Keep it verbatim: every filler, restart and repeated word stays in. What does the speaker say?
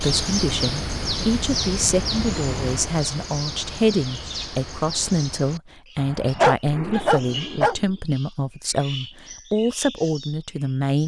this condition, each of these secondary doorways has an arched heading, a cross lintel, and a triangular filling or tympanum of its own, all subordinate to the main